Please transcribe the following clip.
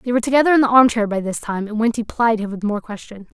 They were together in the armchair by this time, and Wenty plied him with more questions.